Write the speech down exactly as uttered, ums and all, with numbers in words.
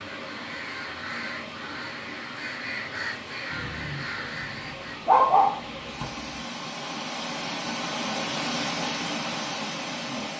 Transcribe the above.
(no speech)